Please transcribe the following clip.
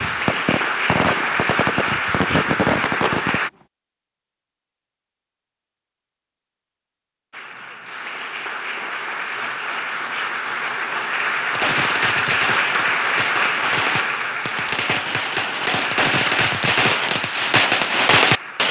(no speech)